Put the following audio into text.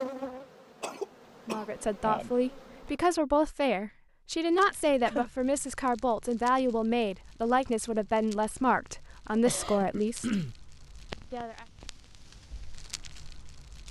Margaret said thoughtfully. Because we're both fair. She did not say that but for Mrs. Carr-Bolt's invaluable maid, the likeness would have been less marked, on this score at least.